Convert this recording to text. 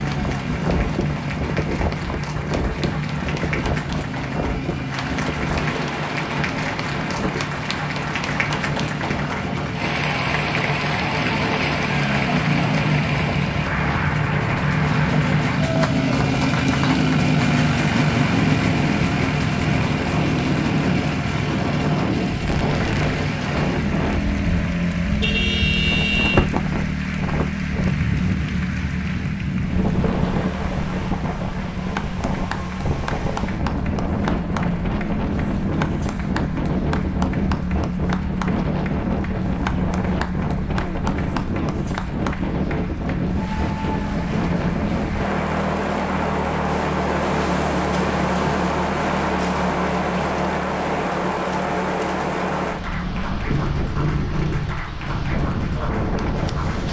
(no speech)